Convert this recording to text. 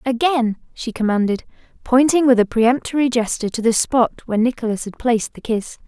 "Again," she commanded, pointing with a peremptory gesture to the spot where Nicholas had placed the kiss.